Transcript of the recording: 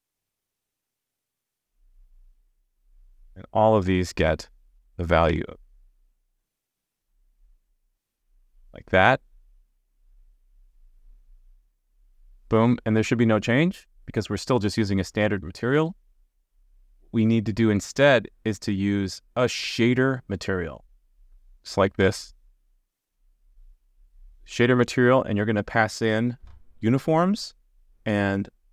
And all of these get the value of like that. Boom. And there should be no change because we're still just using a standard material. What we need to do instead is to use a shader material. Just like this. Shader material, and you're going to pass in uniforms and